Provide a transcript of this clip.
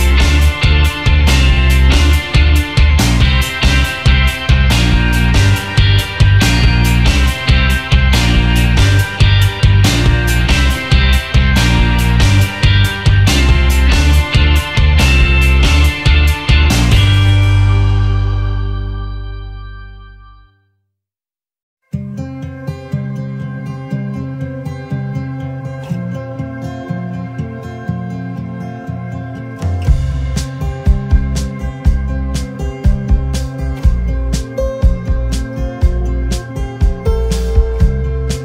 (no speech)